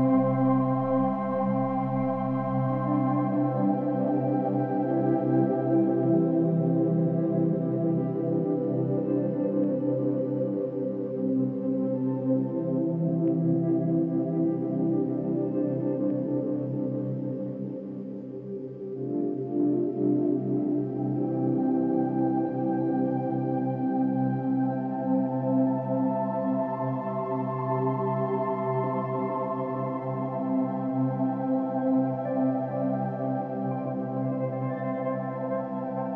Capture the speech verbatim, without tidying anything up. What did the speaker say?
(no speech)